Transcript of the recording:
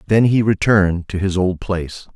Then he returned to his old place.